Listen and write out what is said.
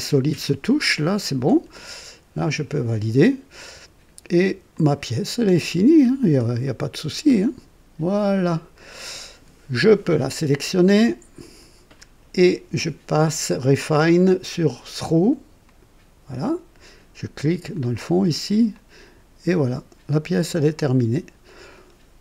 solide se touche, là c'est bon. Là je peux valider. Et ma pièce, elle est finie, hein. Il n'y a pas de souci. Hein. Voilà. Je peux la sélectionner. Et je passe Refine sur Through. Voilà. Je clique dans le fond ici. Et voilà. La pièce, elle est terminée.